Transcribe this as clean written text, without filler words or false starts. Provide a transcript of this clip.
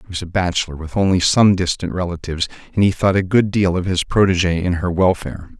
He was a bachelor with only some distant relatives, and he thought a good deal of his protégée in her welfare.